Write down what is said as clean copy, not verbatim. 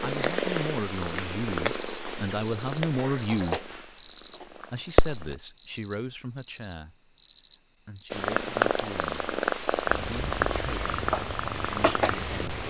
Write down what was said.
I will have no more of your you, and I will have no more of you." As she said this, she rose from her chair, and she walked about the room, seeming to pace in her own head.